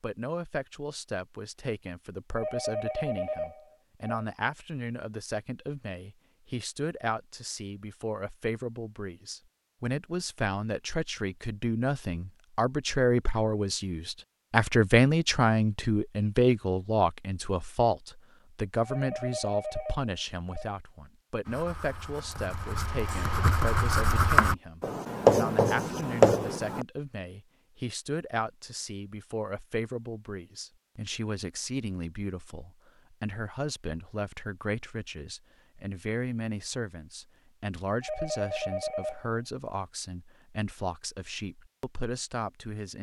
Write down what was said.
but no effectual step was taken for the purpose of detaining him. And on the afternoon of the 2nd of May, he stood out to sea before a favorable breeze. When it was found that treachery could do nothing, arbitrary power was used. After vainly trying to inveigle Locke into a fault, the government resolved to punish him without one. But no effectual step was taken for the purpose of detaining him. And on the afternoon of the 2nd of May, he stood out to sea before a favorable breeze. And she was exceedingly beautiful, and her husband left her great riches, and very many servants, and large possessions of herds of oxen and flocks of sheep. Put a stop to his